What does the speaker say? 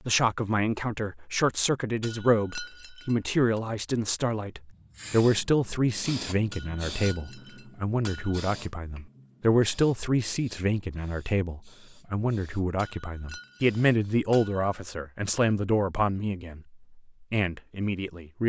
The shock of my encounter short-circuited his robe. He materialized in the starlight. There were still 3 seats vacant at our table. I wondered who would occupy them. He admitted the older officer and slammed the door upon me again. And, immediately,